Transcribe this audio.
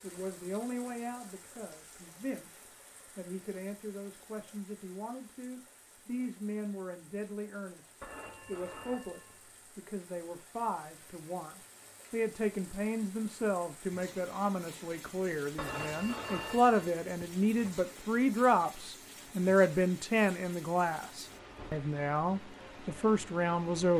It was the only way out because, convinced that he could answer those questions if he wanted to, these men were in deadly earnest. It was hopeless because they were 5-1. They had taken pains themselves to make that ominously clear, these men. A flood of it, and it needed but 3 drops, and there had been 10 in the glass. And now, the first round was over.